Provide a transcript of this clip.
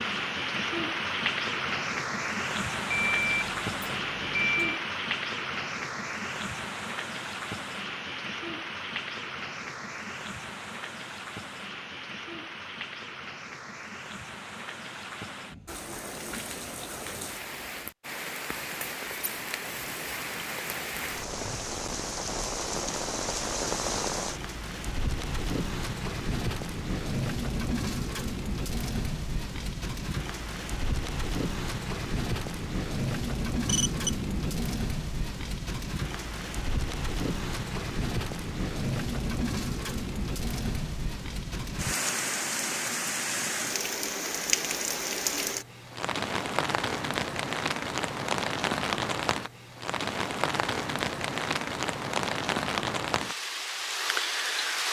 (no speech)